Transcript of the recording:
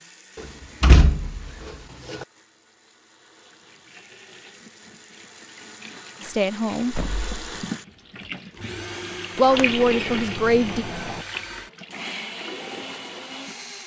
Stay at home. Well rewarded for his brave deed.